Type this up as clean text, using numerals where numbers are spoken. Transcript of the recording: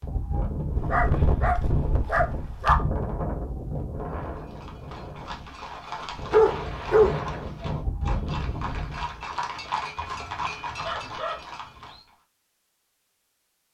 (no speech)